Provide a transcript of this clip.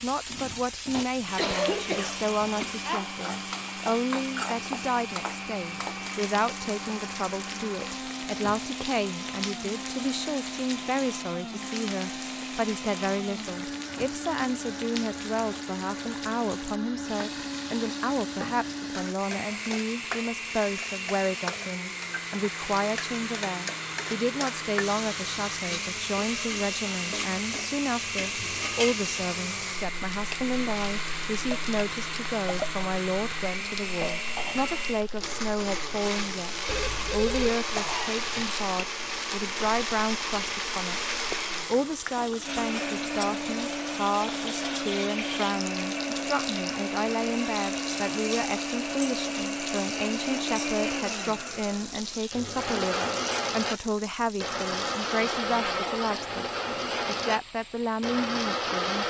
not but what he may have more to bestow on us who slept there, only that he died next day, without taking the trouble to do it. At last he came, and he did, to be sure, seem very sorry to see her, but he said very little. If Sir Ensor Doone had dwelt for half an hour upon himself, and an hour perhaps upon Lorna and me, we must both have wearied of him, and require change of air. He did not stay long at the chateau, but joined his regiment, and, soon after, all the servants, except my husband and I, received notice to go, for my lord went to the war. Not a flake of snow had fallen yet. All the earth was caked and hard, with a dry brown crust upon it. All the sky was banked with darkness, hard, austere, and frowning. It struck me, as I lay in bed, that we were acting foolishly, for an ancient shepherd had dropped in and taken supper with us, and foretold a heavy fall, and greatly rushed if he liked it. He said that the lambing ewes were in